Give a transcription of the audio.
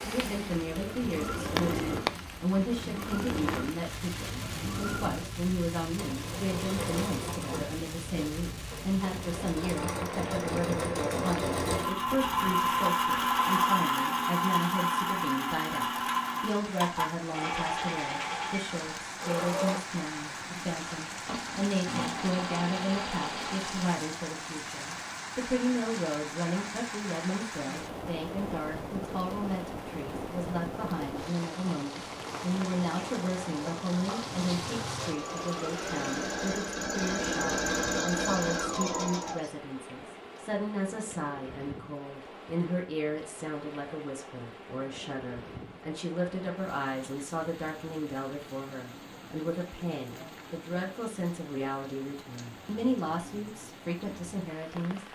He had been for nearly 3 years at Saluda, and when his ship came to England, met Pekin, who twice, when he was on leave, they had been for months together under the same roof, and had for some years kept up a regular correspondence, which first grew to closeness, and finally, as manhood supervened, died out. The old rector had long passed away. The shirts, gaiters in his hand, the phantom, a nature who had gathered in the past its writers for the future. The pretty mill road running cut through Redmond's Way, dank and dark with tall romantic trees, was left behind in another moment, and we were now traversing the homely and antique street of the great town with its queer shops and solid street-roofed residences. Sudden as a sigh and cold, in her ear it sounded like a whisper or a shudder, and she lifted up her eyes and saw the darkening dell before her, and with a pang, the dreadful sense of reality returned. Many lawsuits, frequent disinheritings,